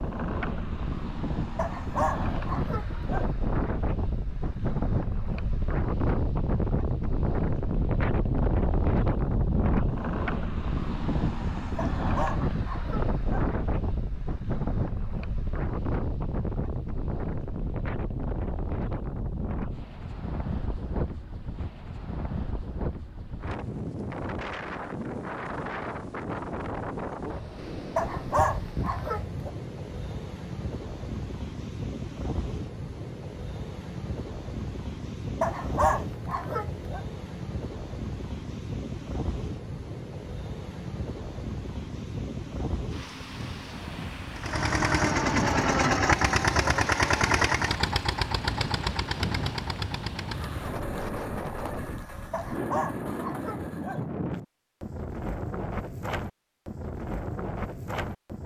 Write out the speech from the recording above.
(no speech)